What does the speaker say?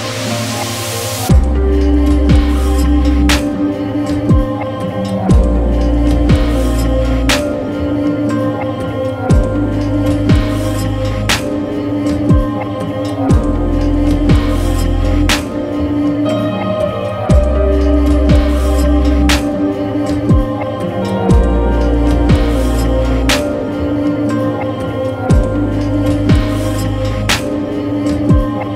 (no speech)